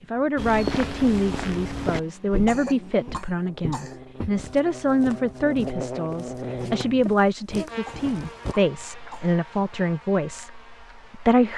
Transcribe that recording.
If I were to ride 15 leagues in these clothes, they would never be fit to put on again. And instead of selling them for 30 pistols, I should be obliged to take 15. Bass, and in a faltering voice, that I